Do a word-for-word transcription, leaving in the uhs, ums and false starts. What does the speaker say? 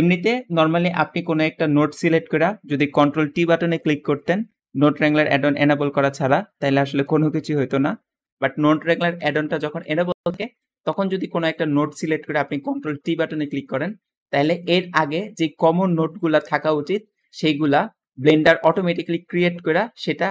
এমনিতে নরমালি আপনি কোনো একটা নোট সিলেক্ট করে যদি কন্ট্রোল টি বাটনে ক্লিক করতেন নোট রেংলার অ্যাড-অন এনেবল করা ছাড়া, তাহলে আসলে কোনো কিছু হতো না। বাট নোট রেংলার অ্যাড-অনটা যখন এনেবল থাকে তখন যদি কোনো একটা নোট সিলেক্ট করে আপনি কন্ট্রোল টি বাটনে ক্লিক করেন, তাহলে এর আগে যে কমন নোটগুলা থাকা উচিত সেইগুলা ব্লেন্ডার অটোমেটিক্যালি ক্রিয়েট করে সেটা